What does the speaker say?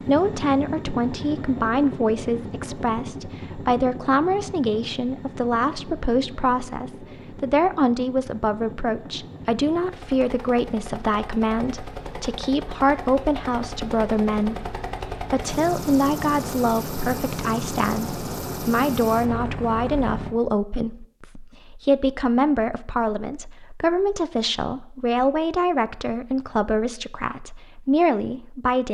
No 10 or 20 combined voices expressed by their clamorous negation of the last proposed process that their undie was above reproach. I do not fear the greatness of thy command, to keep heart open house to brother men. But till in thy God's love perfect I stand, my door not wide enough will open. He had become Member of Parliament, government official, railway director, and club aristocrat, merely by